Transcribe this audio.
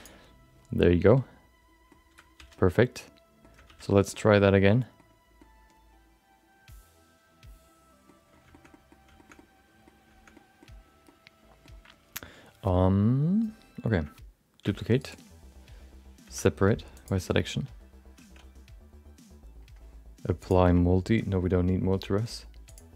There you go. Perfect. So let's try that again. Okay. Duplicate. Separate by selection. Apply multi. No, we don't need multi-res.